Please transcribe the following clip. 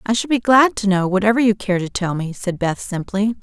I should be glad to know whatever you care to tell me, said Beth simply.